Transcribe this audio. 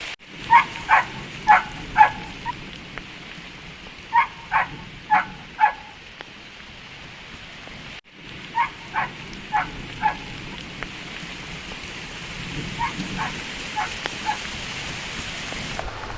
(no speech)